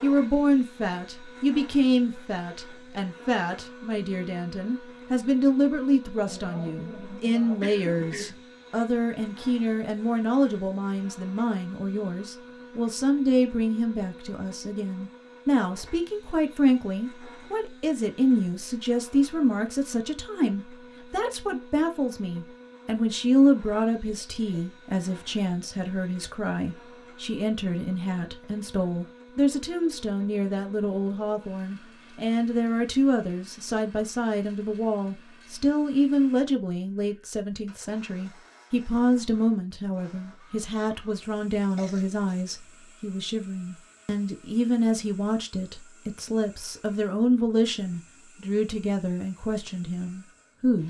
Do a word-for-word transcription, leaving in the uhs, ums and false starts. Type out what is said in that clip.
You were born fat, you became fat, and fat, my dear Danton, has been deliberately thrust on you, in layers. Other and keener and more knowledgeable minds than mine or yours will someday bring him back to us again. Now, speaking quite frankly, what is it in you suggests these remarks at such a time? That's what baffles me. And when Sheila brought up his tea, as if chance had heard his cry, she entered in hat and stole. There's a tombstone near that little old hawthorn, and there are two others, side by side under the wall, still even legibly late seventeenth century. He paused a moment, however. His hat was drawn down over his eyes. He was shivering, and even as he watched it, its lips, of their own volition, drew together and questioned him. Who?